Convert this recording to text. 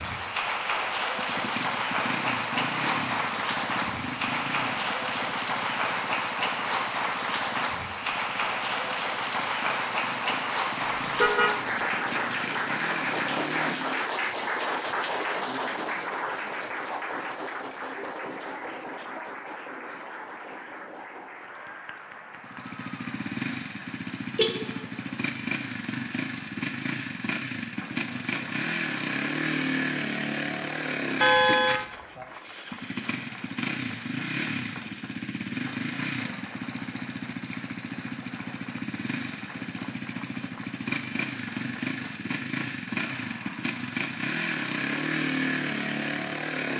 (no speech)